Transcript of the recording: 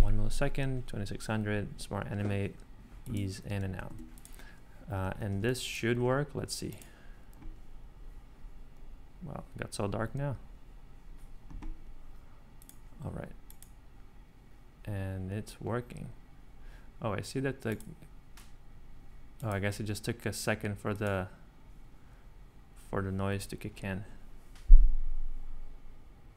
1 millisecond, 2600, smart animate, ease in and out. And this should work. Let's see. Well, it got so dark now. All right. And it's working. Oh, I see that the, oh, I guess it just took a second for the noise to kick in.